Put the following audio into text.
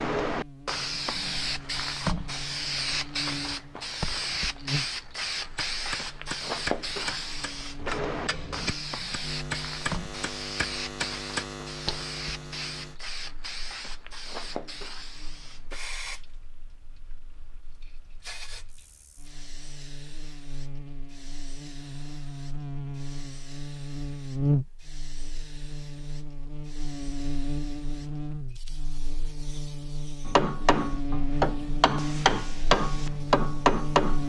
(no speech)